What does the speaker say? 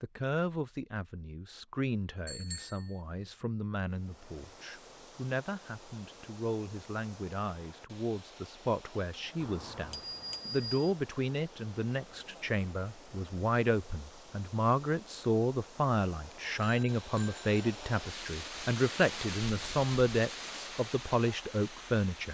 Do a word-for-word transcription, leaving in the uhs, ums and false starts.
The curve of the avenue screened her in some wise from the man in the porch, who never happened to roll his languid eyes towards the spot where she was standing. The door between it and the next chamber was wide open, and Margaret saw the firelight shining upon the faded tapestry, and reflected in the sombre depths of the polished oak furniture.